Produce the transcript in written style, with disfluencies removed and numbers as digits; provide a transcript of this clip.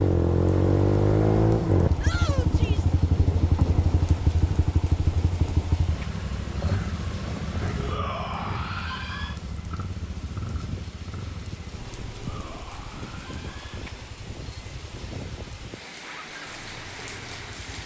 (no speech)